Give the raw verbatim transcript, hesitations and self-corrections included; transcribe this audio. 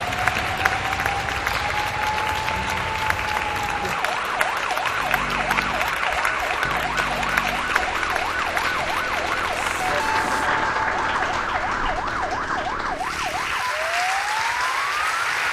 (no speech)